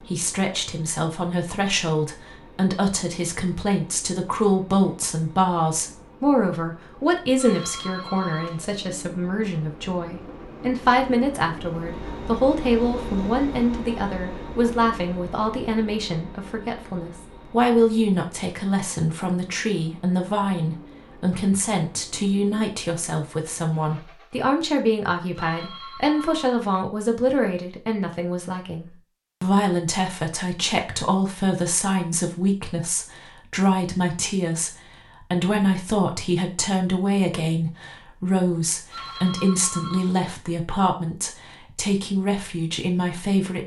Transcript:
He stretched himself on her threshold and uttered his complaints to the cruel bolts and bars. Moreover, what is an obscure corner in such a submersion of joy? And 5 minutes afterward, the whole table from one end to the other was laughing with all the animation of forgetfulness. Why will you not take a lesson from the tree and the vine, and consent to unite yourself with someone? The armchair being occupied, M. Fauchelevent was obliterated, and nothing was lacking. Violent effort, I checked all further signs of weakness, dried my tears, and when I thought he had turned away again, rose and instantly left the apartment, taking refuge in my favourite